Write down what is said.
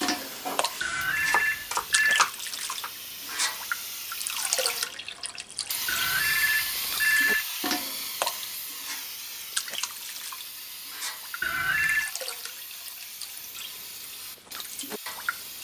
(no speech)